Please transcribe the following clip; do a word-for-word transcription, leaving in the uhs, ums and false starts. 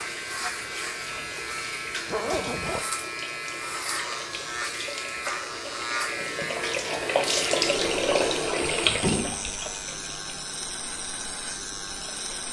(no speech)